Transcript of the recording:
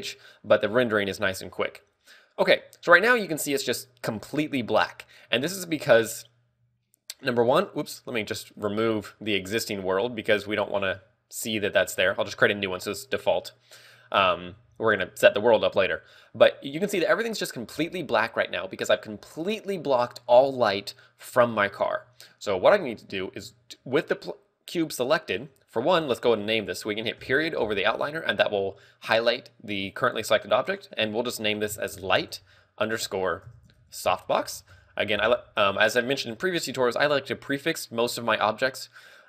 but the rendering is nice and quick. Okay, so right now you can see it's just completely black. And this is because, number one, oops, let me just remove the existing world because we don't want to see that that's there. I'll just create a new one so it's default. We're going to set the world up later. But you can see that everything's just completely black right now because I've completely blocked all light from my car. So what I need to do is, with the cube selected, for one, let's go ahead and name this. So we can hit period over the outliner and that will highlight the currently selected object. And we'll just name this as light_softbox. Again, as I mentioned in previous tutorials, I like to prefix most of my objects